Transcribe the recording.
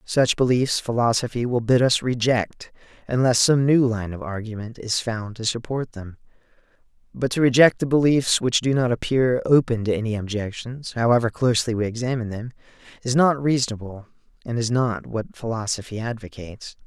Such beliefs philosophy will bid us reject, unless some new line of argument is found to support them. But to reject the beliefs which do not appear open to any objections, however closely we examine them, is not reasonable, and is not what philosophy advocates.